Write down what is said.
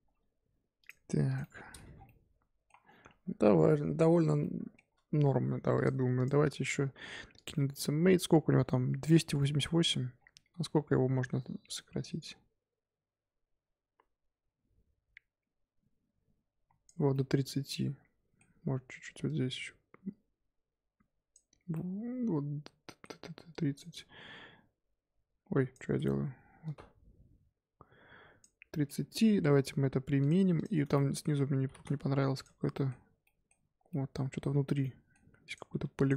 Так. Давай, довольно норм, я думаю. Давайте еще мейт. Сколько у него там? 288. А сколько его можно сократить? Вот до 30. Может, чуть-чуть вот здесь еще. Вот 30. Ой, что я делаю? Вот. 30. Давайте мы это применим. И там снизу мне не понравилось какое-то. Вот там что-то внутри. Есть какой-то полигон.